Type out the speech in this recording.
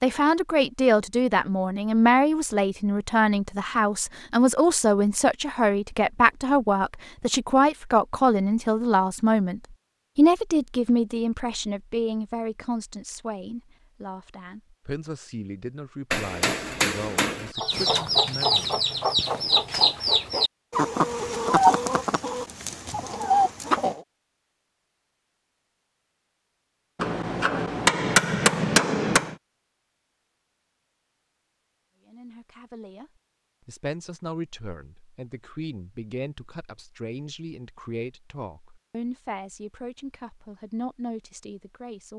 They found a great deal to do that morning, and Mary was late in returning to the house, and was also in such a hurry to get back to her work that she quite forgot Colin until the last moment. "He never did give me the impression of being a very constant swain," laughed Anne. Princess Seely did not reply, though it was a quick memory. In her cavalier. The Spencers now returned, and the Queen began to cut up strangely and create talk. The fair, the approaching couple had not noticed either Grace or